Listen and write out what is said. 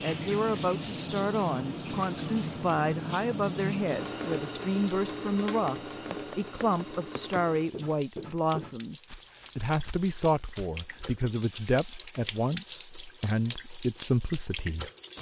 As they were about to start on, Constance spied, high above their heads, where the stream burst from the rocks, a clump of starry white blossoms. It has to be sought for because of its depth at once and its simplicity.